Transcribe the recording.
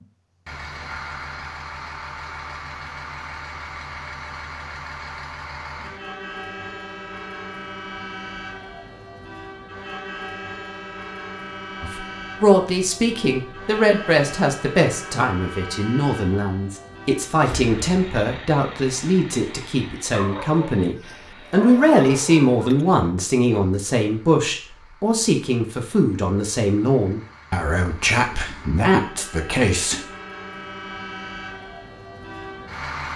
Broadly speaking, the redbreast has the best time of it in northern lands. Its fighting temper doubtless leads it to keep its own company, and we rarely see more than one singing on the same bush or seeking for food on the same lawn. Our old chap, that's the case.